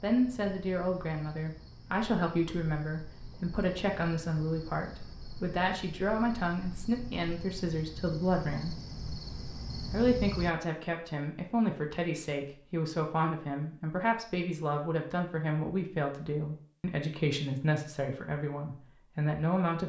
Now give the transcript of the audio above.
Then said the dear old grandmother, "I shall help you to remember, and put a check on this unruly part." With that she drew out my tongue and snipped the end with her scissors till the blood ran. I really think we ought to have kept him, if only for Teddy's sake, he was so fond of him, and perhaps baby's love would have done for him what we failed to do. Education is necessary for everyone, and that no amount of